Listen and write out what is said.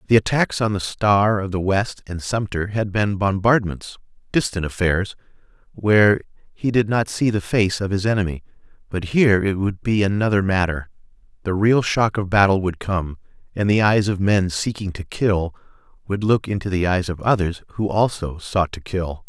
The attacks on the Star of the West and Sumter had been bombardments, distant affairs, where he did not see the face of his enemy. But here it would be another matter. The real shock of battle would come, and the eyes of men seeking to kill would look into the eyes of others who also sought to kill.